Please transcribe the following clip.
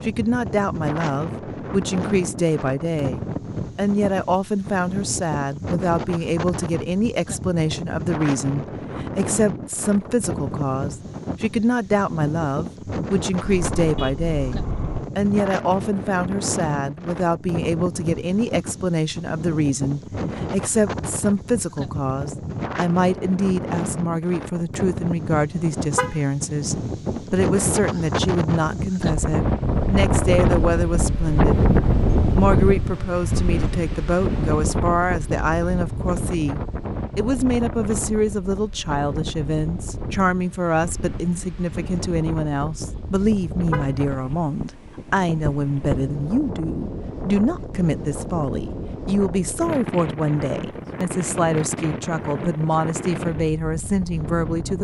She could not doubt my love, which increased day by day, and yet I often found her sad without being able to get any explanation of the reason, except some physical cause. She could not doubt my love, which increased day by day, and yet I often found her sad without being able to get any explanation of the reason, except some physical cause. I might indeed ask Marguerite for the truth in regard to these disappearances, but it was certain that she would not confess it. Next day the weather was splendid. Marguerite proposed to me to take the boat and go as far as the island of Corcy. It was made up of a series of little childish events, charming for us but insignificant to anyone else. Believe me, my dear Armand, I know women better than you do. Do not commit this folly. You will be sorry for it one day. Mrs. Sliderskew chuckled, but modesty forbade her assenting verbally to the